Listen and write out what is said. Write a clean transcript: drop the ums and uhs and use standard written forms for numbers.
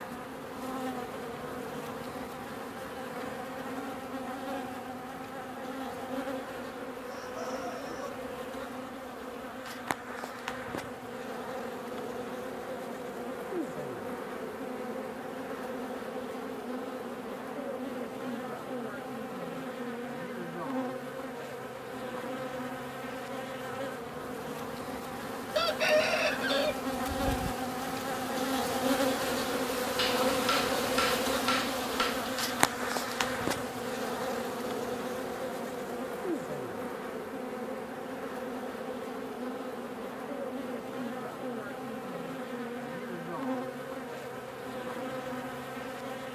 (no speech)